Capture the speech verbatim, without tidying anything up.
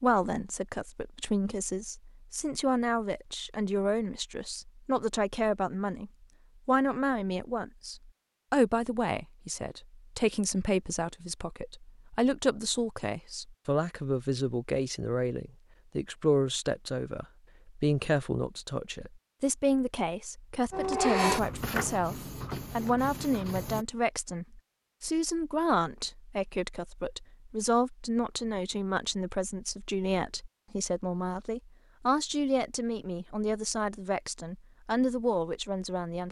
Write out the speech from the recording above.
"Well then," said Cuthbert between kisses, "since you are now rich, and your own mistress, not that I care about the money, why not marry me at once?" "Oh, by the way," he said, taking some papers out of his pocket, "I looked up the Saul case." For lack of a visible gate in the railing, the explorers stepped over, being careful not to touch it. This being the case, Cuthbert determined to act for himself, and one afternoon went down to Rexton. "Susan Grant!" echoed Cuthbert, resolved not to know too much in the presence of Juliet. He said more mildly, "Ask Juliet to meet me on the other side of the Rexton, under the wall which runs around the